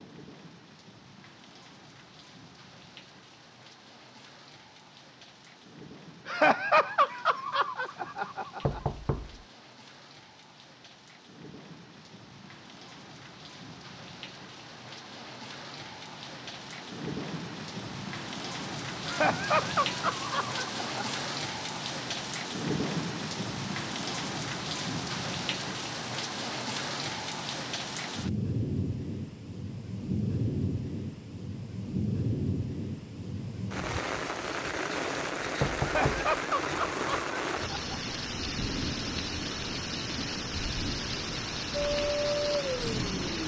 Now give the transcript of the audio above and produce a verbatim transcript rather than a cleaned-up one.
(no speech)